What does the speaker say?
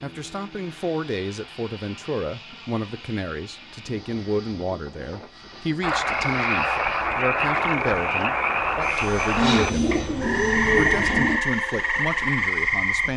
After stopping 4 days at Fuerteventura, one of the Canaries, to take in wood and water there, he reached Tenerife, where Captain Barrington, to overhear him, were destined to inflict much injury upon the Spaniards.